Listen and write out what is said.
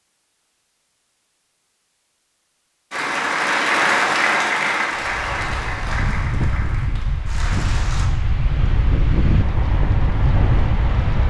(no speech)